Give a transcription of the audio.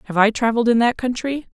Have I traveled in that country?